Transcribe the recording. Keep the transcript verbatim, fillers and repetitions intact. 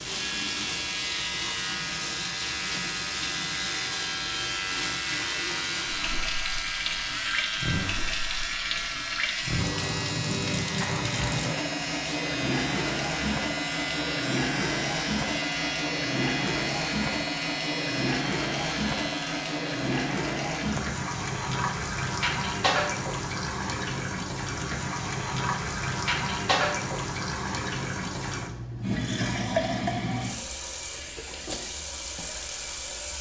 (no speech)